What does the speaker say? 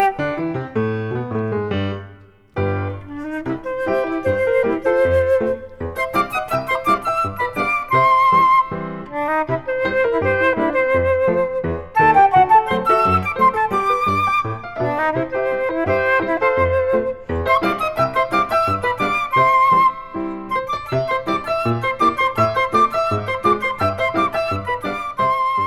(no speech)